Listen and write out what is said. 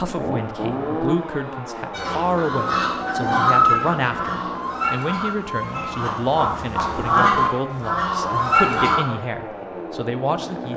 puff of wind came and blew Curdken's hat far away, so that he had to run after it, and when he returned she had long finished putting out her golden locks, and he couldn't get any hair. So they watched the heath